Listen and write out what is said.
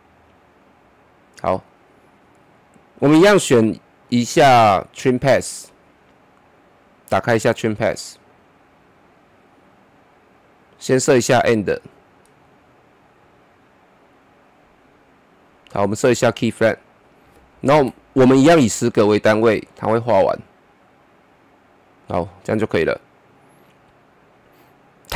好，我们一样选一下 Trim Pass， 打开一下 Trim Pass， 先设一下 End。好，我们设一下 Key Frame， 然后我们一样以10格为单位，它会画完。好，这样就可以了。